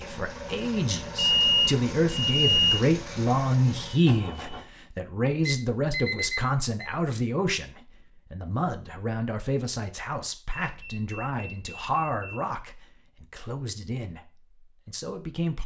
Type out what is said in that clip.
for ages, till the earth gave a great long heave that raised the rest of Wisconsin out of the ocean, and the mud around our Favosite's house packed and dried into hard rock and closed it in, and so it became